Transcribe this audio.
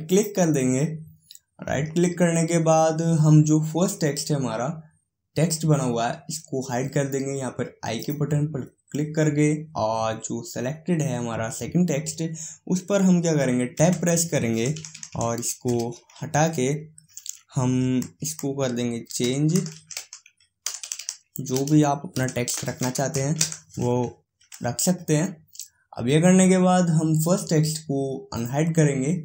Click कर देंगे। Right click करने के बाद हम जो फर्स्ट टेक्स्ट है हमारा टेक्स्ट बना हुआ है इसको हाइड कर देंगे। यहाँ पर आई के बटन पर क्लिक करके और जो सेलेक्टेड है हमारा सेकंड टेक्स्ट उस पर हम क्या करेंगे, टैब प्रेस करेंगे और इसको हटा के हम इसको कर देंगे चेंज। जो भी आप अपना टेक्स्ट रखना चाहते हैं वो रख सकते हैं। अब ये करने के बाद हम फर्स्ट टेक्स्ट को अनहाइड करेंगे